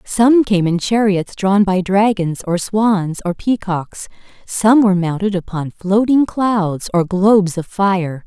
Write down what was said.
Some came in chariots drawn by dragons or swans or peacocks. Some were mounted upon floating clouds or globes of fire.